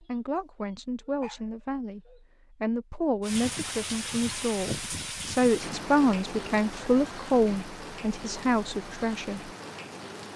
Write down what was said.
and Gluck went and dwelt in the valley, and the poor were never driven from his door, so that his barns became full of corn, and his house of treasure.